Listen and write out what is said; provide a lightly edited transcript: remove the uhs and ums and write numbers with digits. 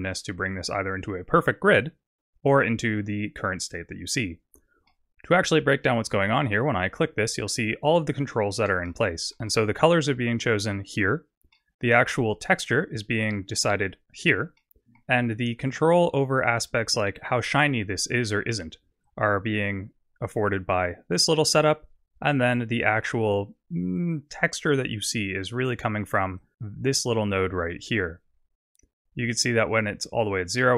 to bring this either into a perfect grid or into the current state that you see. To actually break down what's going on here, when I click this, you'll see all of the controls that are in place. And so the colors are being chosen here, the actual texture is being decided here, and the control over aspects like how shiny this is or isn't are being afforded by this little setup, and then the actual texture that you see is really coming from this little node right here. You can see that when it's all the way at 0,